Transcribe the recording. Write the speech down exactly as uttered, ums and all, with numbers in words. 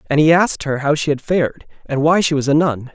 and he asked her how she had fared and why she was a nun.